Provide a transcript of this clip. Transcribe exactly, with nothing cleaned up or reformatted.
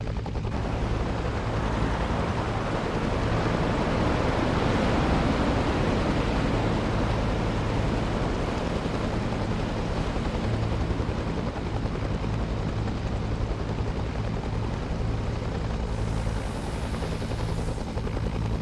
(no speech)